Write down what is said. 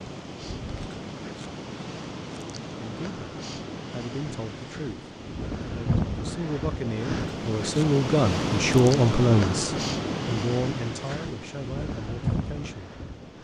Had been told the truth. There was not a single buccaneer or a single gun ashore on Columbus, and born entire of chagrin and mortification.